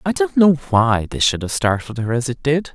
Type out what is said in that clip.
I don't know why this should have startled her as it did.